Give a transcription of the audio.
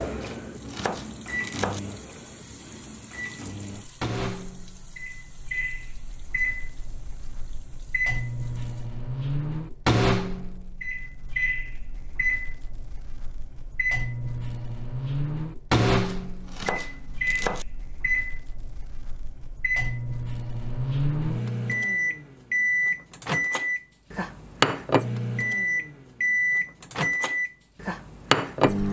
(no speech)